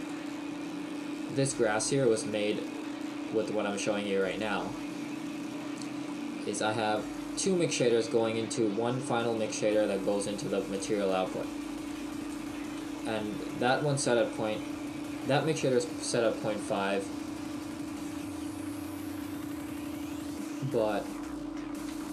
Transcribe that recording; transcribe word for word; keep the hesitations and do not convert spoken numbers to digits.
this grass here was made with what I'm showing you right now. Is I have two mix shaders going into one final mix shader that goes into the material output. And that one set at point, that mix shader is set at zero point five, but